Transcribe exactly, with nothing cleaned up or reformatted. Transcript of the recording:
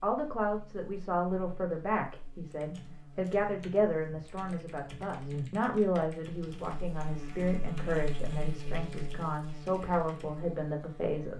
All the clouds that we saw a little further back, he said, have gathered together and the storm is about to bust. He did not realize that he was walking on his spirit and courage and that his strength was gone, so powerful had been the buffets of